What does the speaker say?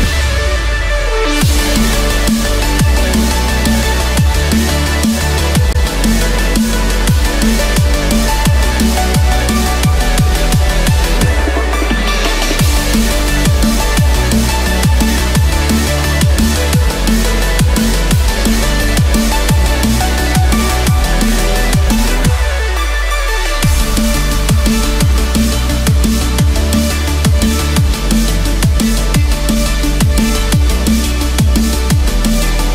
(no speech)